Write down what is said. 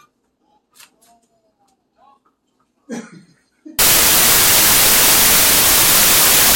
(no speech)